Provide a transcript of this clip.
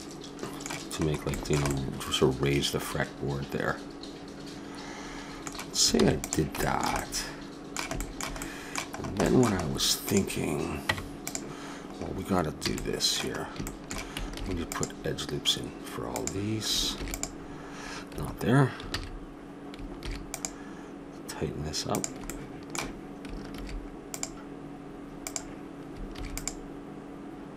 to make, like, you know, just erase the fretboard there. Let's say I did that. And then when I was thinking, well, we gotta do this here. We need to put edge loops in for all these. Not there. Tighten this up.